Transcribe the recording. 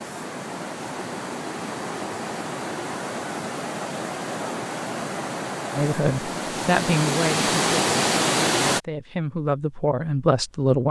That being the way, they have him who loved the poor and blessed the little one.